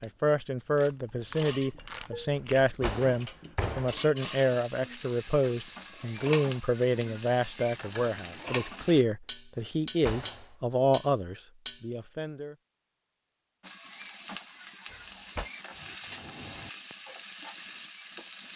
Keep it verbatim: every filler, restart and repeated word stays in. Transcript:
I first inferred the vicinity of Saint Ghastly Grim from a certain air of extra repose and gloom pervading a vast stack of warehouse. It is clear that he is, of all others, the offender.